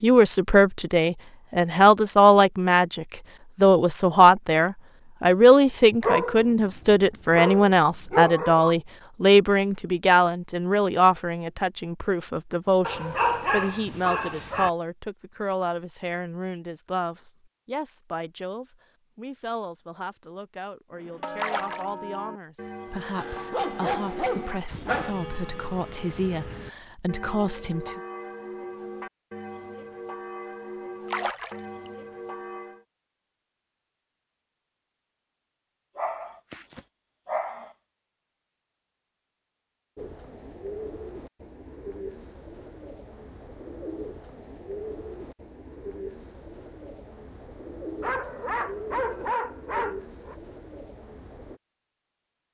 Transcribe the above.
You were superb today, and held us all like magic, though it was so hot there. I really think I couldn't have stood it for anyone else," added Dolly, labouring to be gallant and really offering a touching proof of devotion, for the heat melted his collar, took the curl out of his hair, and ruined his gloves. "Yes, by Jove! We fellows will have to look out, or you'll carry off all the honours." Perhaps a half-suppressed sob had caught his ear, and caused him to